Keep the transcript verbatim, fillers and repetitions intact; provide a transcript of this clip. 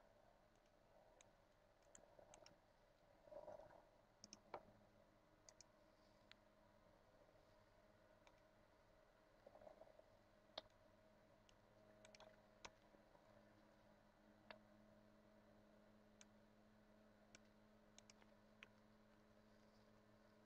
(no speech)